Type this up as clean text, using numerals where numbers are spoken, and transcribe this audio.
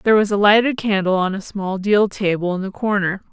There was a lighted candle on a small deal table in the corner.